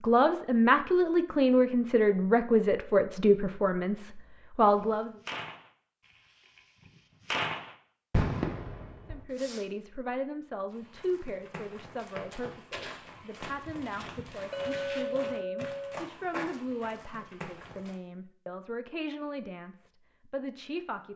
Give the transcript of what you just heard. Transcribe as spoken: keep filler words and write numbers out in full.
Gloves immaculately clean were considered requisite for its due performance, while gloves imprudent ladies provided themselves with two pairs for their several purposes. The patten now supports each frugal dame, which from the blue-eyed Patty takes the name. Were occasionally danced, but the chief occupation